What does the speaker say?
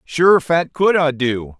Sure, fat could I do?